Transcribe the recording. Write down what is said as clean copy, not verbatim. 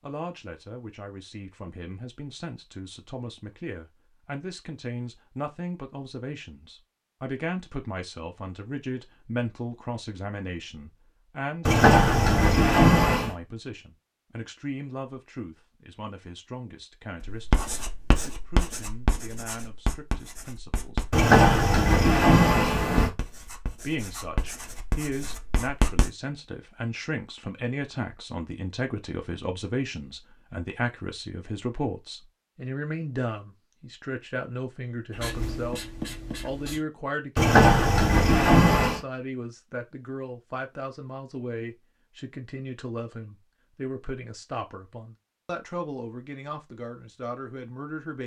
A large letter which I received from him has been sent to Sir Thomas MacLear, and this contains nothing but observations. I began to put myself under rigid mental cross-examination, and my position. An extreme love of truth is one of his strongest characteristics. It proves him to be a man of strictest principles. Being such, he is naturally sensitive and shrinks from any attacks on the integrity of his observations and the accuracy of his reports. And he remained dumb. He stretched out no finger to help himself. All that he required to keep in society was that the girl 5,000 miles away should continue to love him. They were putting a stopper upon that trouble over getting off the gardener's daughter who had murdered her baby.